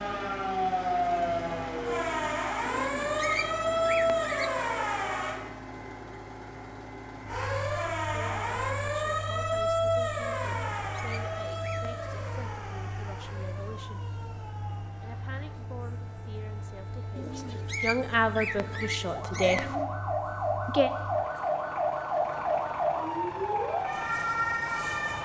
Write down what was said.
Russian Revolution of 17 played a great significant the Russian Revolution. In a panic born of fear and self-defense, young Alvar Book was shot to death. Again,